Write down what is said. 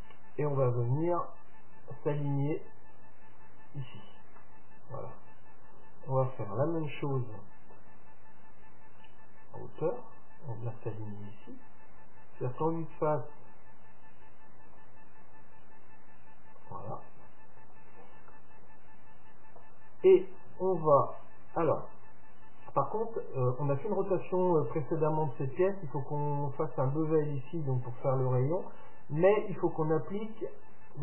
et on va venir s'aligner ici. Voilà. On va faire la même chose en hauteur. On vient s'aligner ici. C'est-à-dire qu'en vue de face, voilà. Et on va, alors, par contre, on a fait une rotation précédemment de cette pièce, il faut qu'on fasse un bevel ici donc pour faire le rayon, mais il faut qu'on applique